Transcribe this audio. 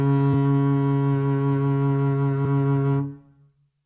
(no speech)